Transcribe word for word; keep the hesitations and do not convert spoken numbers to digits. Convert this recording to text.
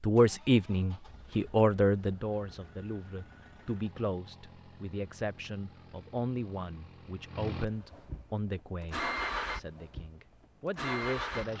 Towards evening, he ordered the doors of the Louvre to be closed, with the exception of only one, which opened on the quay. Said the king, "What do you wish that I